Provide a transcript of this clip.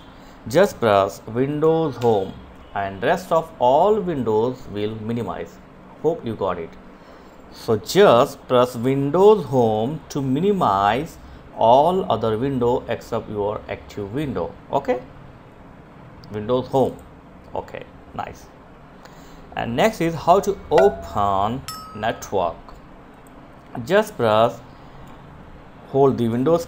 Just press Windows Home and rest of all windows will minimize. Hope you got it. So just press Windows Home to minimize all other window except your active window. Okay, Windows Home. Okay, nice. And next is how to open network. Just hold the Windows